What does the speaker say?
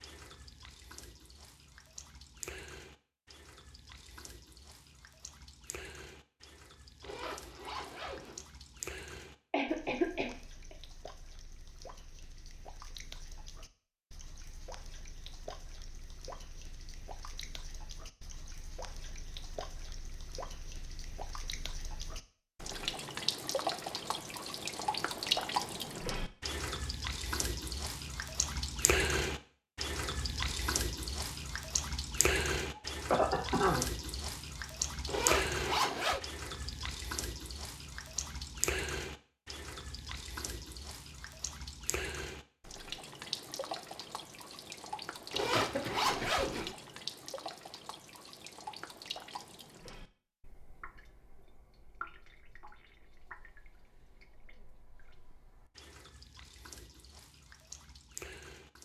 (no speech)